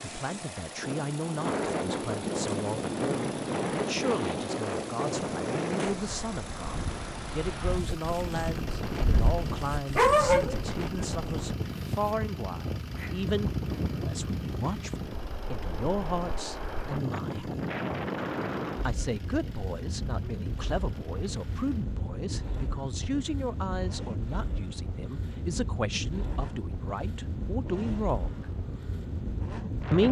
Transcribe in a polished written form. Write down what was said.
Who planted that tree I know not, it was planted so long ago. But surely it is not God's planting, neither the Son of God. Yet it grows in all lands, in all climes, and sends its hidden suckers far and wide, even, as we be watchful, into your hearts and mine. I say good boys, not merely clever boys or prudent boys, because using your eyes or not using them is a question of doing right or doing wrong.